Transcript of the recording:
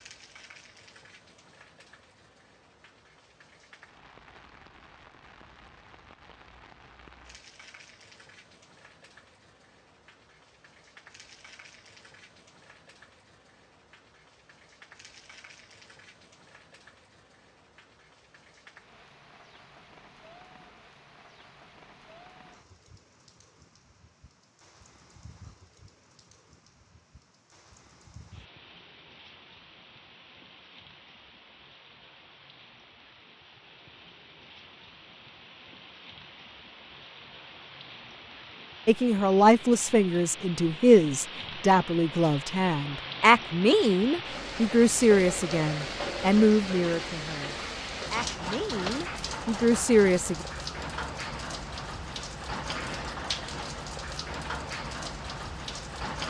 Taking her lifeless fingers into his dapperly gloved hand. Act mean? He grew serious again and moved nearer to her. Act mean? He grew serious again.